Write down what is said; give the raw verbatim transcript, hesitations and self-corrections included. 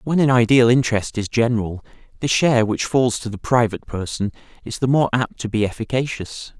When an ideal interest is general, the share which falls to the private person is the more apt to be efficacious.